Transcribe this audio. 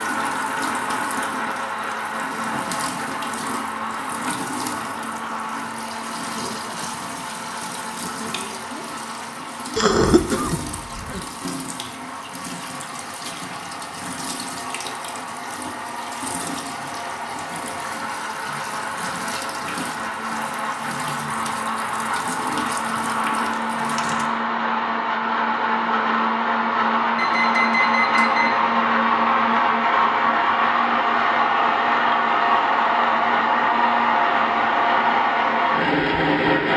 (no speech)